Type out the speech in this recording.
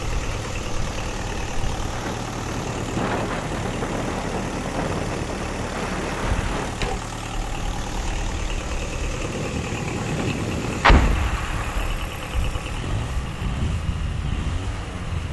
(no speech)